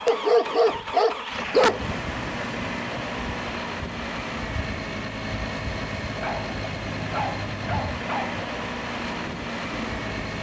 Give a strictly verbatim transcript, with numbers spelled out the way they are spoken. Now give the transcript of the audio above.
(no speech)